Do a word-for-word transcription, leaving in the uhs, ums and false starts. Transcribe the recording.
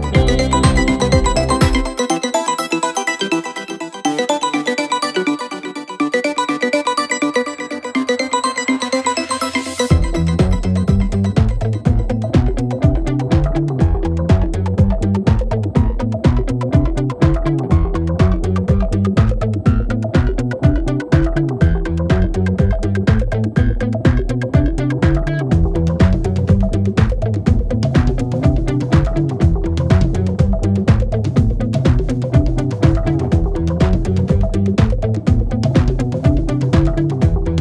(no speech)